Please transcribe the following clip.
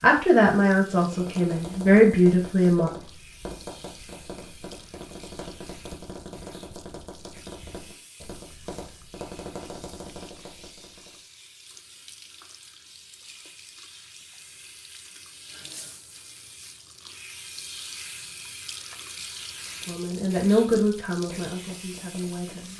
After that, my aunts also came in, very beautifully and modern. And that no good would come of my Uncle Pete having white hair.